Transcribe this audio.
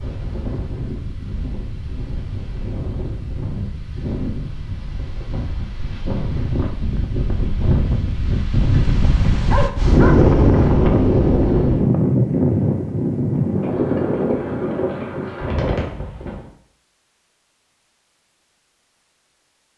(no speech)